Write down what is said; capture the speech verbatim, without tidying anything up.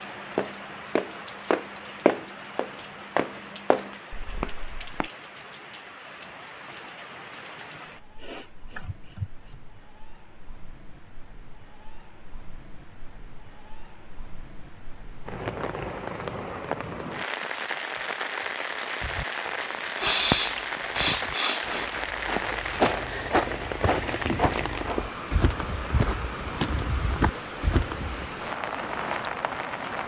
(no speech)